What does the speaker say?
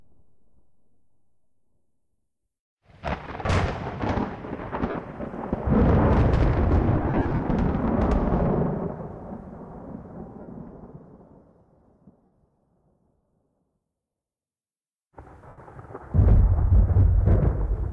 (no speech)